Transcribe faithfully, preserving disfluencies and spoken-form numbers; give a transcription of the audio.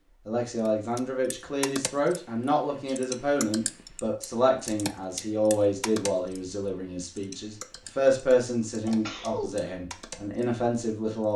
Alexei Alexandrovich cleared his throat and, not looking at his opponent, but selecting, as he always did while he was delivering his speeches, the first person sitting opposite him, an inoffensive little